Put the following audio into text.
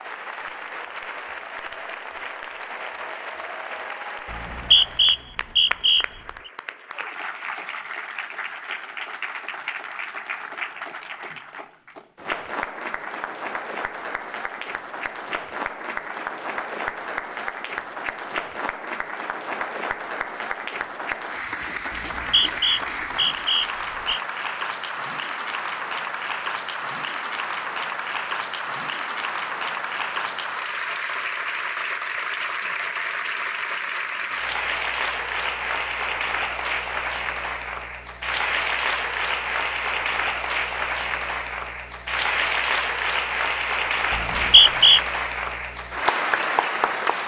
(no speech)